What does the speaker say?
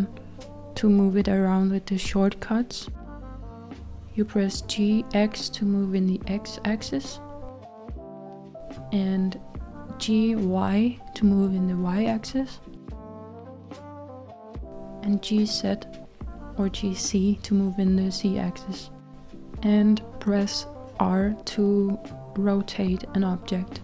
to move it around with the shortcuts. You press GX to move in the X-axis and GY to move in the Y-axis, and GZ or GC to move in the Z-axis, and press R to rotate an object.